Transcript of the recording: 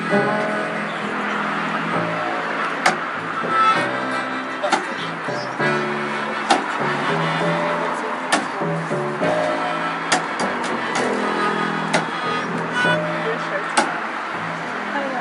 (no speech)